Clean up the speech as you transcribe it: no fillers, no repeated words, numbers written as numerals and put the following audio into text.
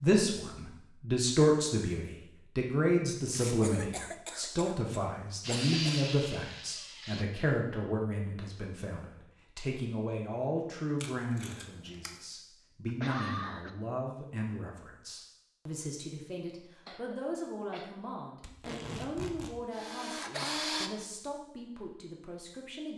This one distorts the beauty, degrades the sublimity, stultifies the meaning of the facts, and the character wherein it has been founded, taking away all true grandeur from Jesus, benumbing our love and reverence. Services to defend it, but those of all I command, and the only reward I ask is that a stop be put to the proscription